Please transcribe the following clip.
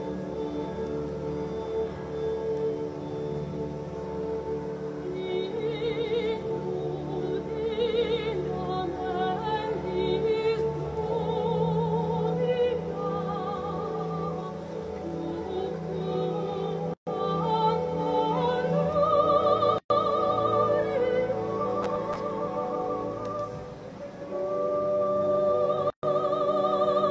(no speech)